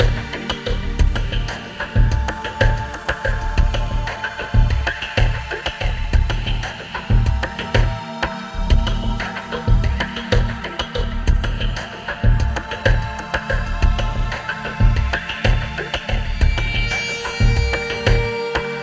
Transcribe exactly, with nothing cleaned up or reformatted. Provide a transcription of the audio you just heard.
(no speech)